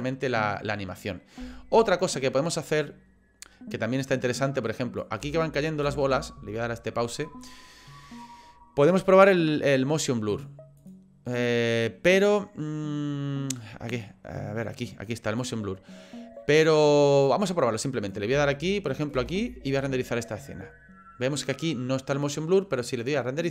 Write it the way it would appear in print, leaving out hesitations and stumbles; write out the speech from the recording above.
la animación. Otra cosa que podemos hacer, que también está interesante, por ejemplo, aquí que van cayendo las bolas, le voy a dar a este pause, podemos probar el motion blur. Pero aquí, a ver, aquí está el motion blur. Pero vamos a probarlo simplemente. Le voy a dar aquí, por ejemplo aquí, y voy a renderizar esta escena. Vemos que aquí no está el motion blur, pero si le doy a renderizar